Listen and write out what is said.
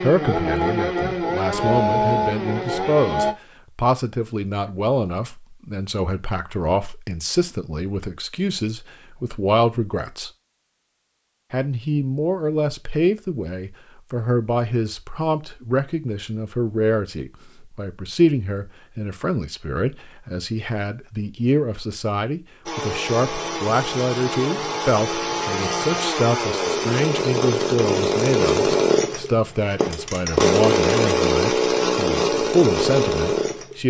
Her companion at the last moment had been indisposed, positively not well enough, and so had packed her off insistently with excuses, with wild regrets. Hadn't he more or less paved the way for her by his prompt recognition of her rarity, by preceding her in a friendly spirit, as he had the ear of society, with a sharp flashlight or two, felt that with such stuff as the strange English girl was made of, stuff that, in spite of maudlin and life, was full of sentiment, she